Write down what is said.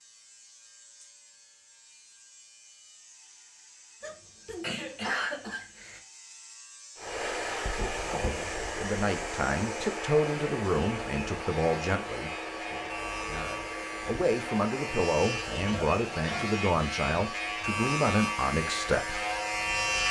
In the night time, tiptoed into the room and took the ball gently away from under the pillow and brought it back to the Dawn Child to gleam on an onyx step.